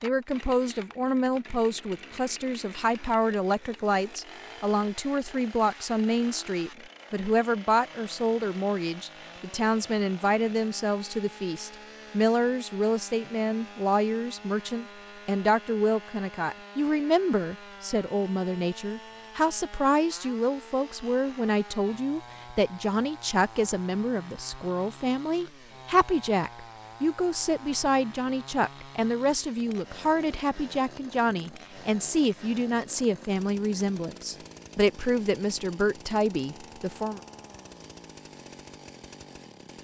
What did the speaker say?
They were composed of ornamental posts with clusters of high-powered electric lights along 2 or 3 blocks on Main Street, but whoever bought or sold or mortgaged, the townsmen invited themselves to the feast. Millers, real estate men, lawyers, merchants, and Dr. Will Kennicott. "You remember," said Old Mother Nature, "how surprised you little folks were when I told you that Johnny Chuck is a member of the Squirrel family? Happy Jack, you go sit beside Johnny Chuck, and the rest of you look hard at Happy Jack and Johnny and see if you do not see a family resemblance." But it proved that Mr. Bert Tybee, the former